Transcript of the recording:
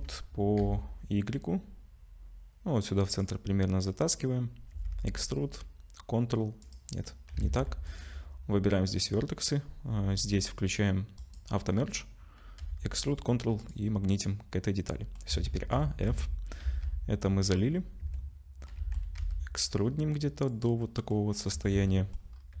по Y. Ну, вот сюда в центр примерно затаскиваем. Extrude, Ctrl. Нет, не так. Выбираем здесь вертексы. Здесь включаем автомердж. Extrude, Ctrl и магнитим к этой детали. Все, теперь A, F. Это мы залили. Экструднем где-то до вот такого вот состояния.